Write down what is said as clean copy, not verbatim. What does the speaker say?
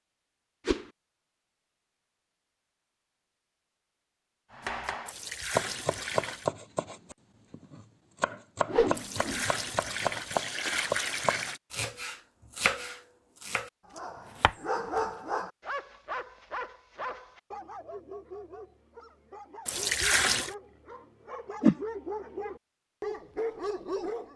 (no speech)